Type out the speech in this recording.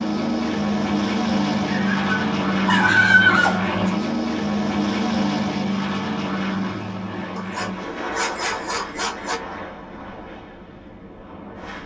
(no speech)